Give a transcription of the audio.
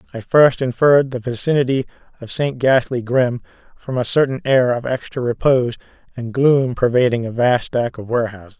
I first inferred the vicinity of St. Ghastly Grim from a certain air of extra repose and gloom pervading a vast stack of warehouses.